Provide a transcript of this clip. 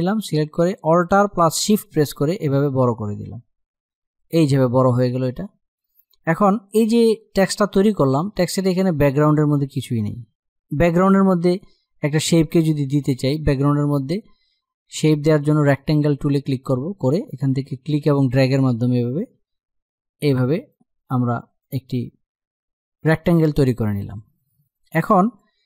নিলাম, সিলেক্ট করে alter plus shift press করে এভাবে বড় করে দিলাম। এই যেভাবে বড় হয়ে গেল এটা। এখন এই যে টেক্সটটা তৈরি করলাম, টেক্সটের এখানে ব্যাকগ্রাউন্ডের মধ্যে কিছুই নেই। ব্যাকগ্রাউন্ডের মধ্যে একটা শেপকে যদি দিতে চাই, ব্যাকগ্রাউন্ডের মধ্যে শেপ দেওয়ার জন্য রেক্ট্যাঙ্গেল টুলে ক্লিক করব, করে এখান থেকে ক্লিক এবং ড্র্যাগের মাধ্যমে এইভাবে আমরা একটি রেক্ট্যাঙ্গেল তৈরি করে নিলাম। এখন